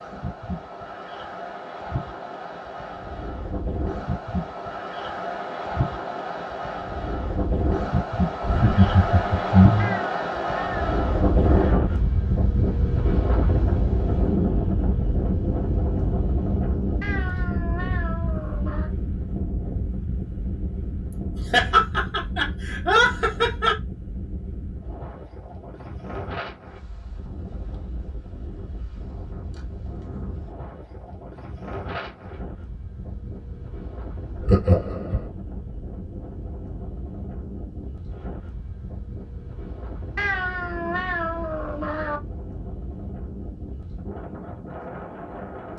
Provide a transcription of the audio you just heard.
(no speech)